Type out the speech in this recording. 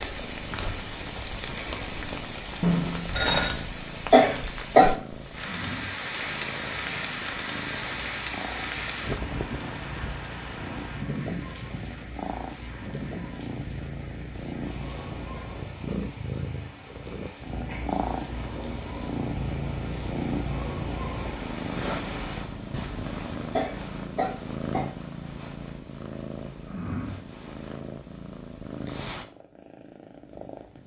(no speech)